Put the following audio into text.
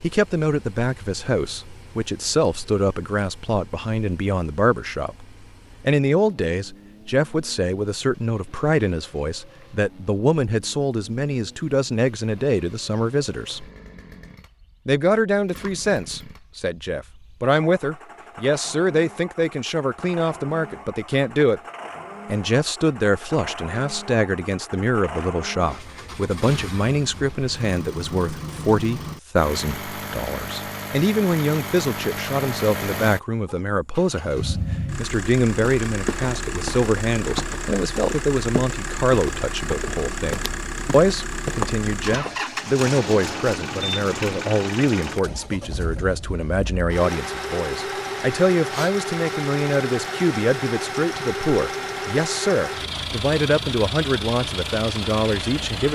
He kept them out at the back of his house, which itself stood up a grass plot behind and beyond the barber shop. And in the old days, Jeff would say with a certain note of pride in his voice that the woman had sold as many as 24 eggs in a day to the summer visitors. "They've got her down to 3 cents, said Jeff, "but I'm with her. Yes, sir, they think they can shove her clean off the market, but they can't do it." And Jeff stood there flushed and half staggered against the mirror of the little shop, with a bunch of mining scrip in his hand that was worth $40,000. And even when young Fizzlechip shot himself in the back room of the Mariposa house, Mr. Gingham buried him in a casket with silver handles, and it was felt that there was a Monte Carlo touch about the whole thing. "Boys," continued Jeff, there were no boys present, but in Mariposa all really important speeches are addressed to an imaginary audience of boys. "I tell you, if I was to make $1 million out of this cubie, I'd give it straight to the poor. Yes, sir. Divide it up into 100 lots of $1,000 each and give it